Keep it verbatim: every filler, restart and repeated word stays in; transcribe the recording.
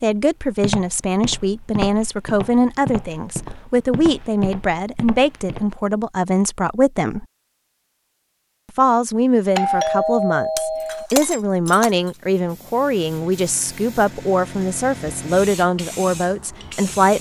They had good provision of Spanish wheat, bananas, racoven, and other things. With the wheat they made bread and baked it in portable ovens brought with them. Falls, we move in for a couple of months. It isn't really mining or even quarrying. We just scoop up ore from the surface, load it onto the ore boats, and fly it